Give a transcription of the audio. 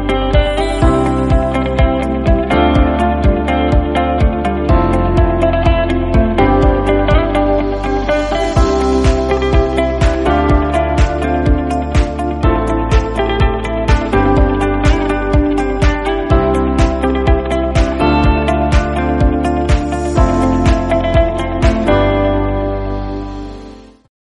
(no speech)